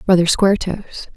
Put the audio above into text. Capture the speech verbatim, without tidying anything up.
Brother Square Toes.